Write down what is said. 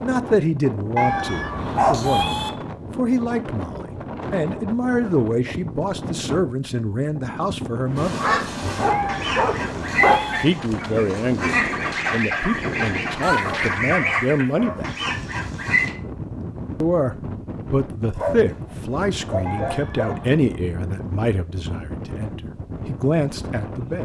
Not that he didn't want to, for one, for he liked Molly, and admired the way she bossed the servants and ran the house for her mother. He grew very angry when the people in the town demanded their money back. Sure, but the thick fly screening kept out any air that might have desired to enter. He glanced at the bed.